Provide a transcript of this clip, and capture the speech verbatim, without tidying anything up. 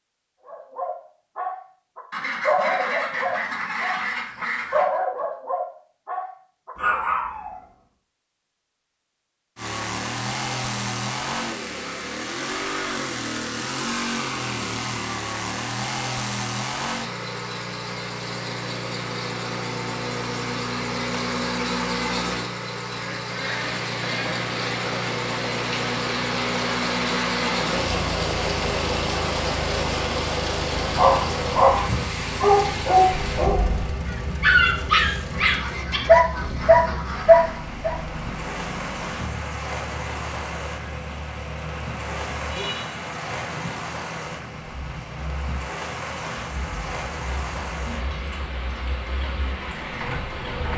(no speech)